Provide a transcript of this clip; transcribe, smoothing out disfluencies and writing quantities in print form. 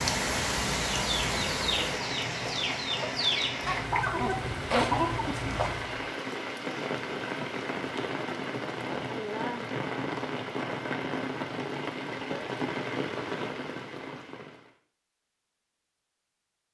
(no speech)